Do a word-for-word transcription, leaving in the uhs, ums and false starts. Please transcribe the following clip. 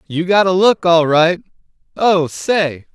You got a look all right. Oh, say,